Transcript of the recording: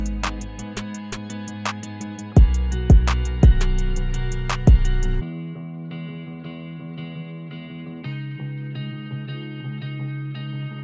(no speech)